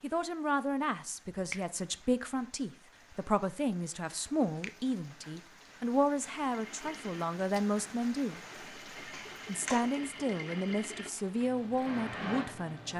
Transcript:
He thought him rather an ass because he had such big front teeth. The proper thing is to have small, even teeth, and wore his hair a trifle longer than most men do. And standing still in the midst of severe walnut wood furniture,